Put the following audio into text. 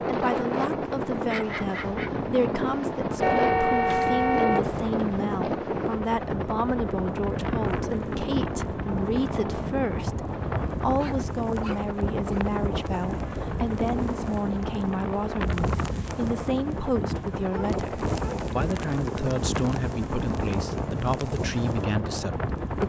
And by the luck of the very devil, there comes that split proof thing in the Saint Amand from that abominable George Holt, and Kate reads it first. All was going merry as a marriage bell, and then this morning came my Waterloo, in the same post with your letter." By the time the third stone had been put in place, the top of the tree began to settle.